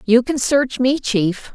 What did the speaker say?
You can search me, Chief.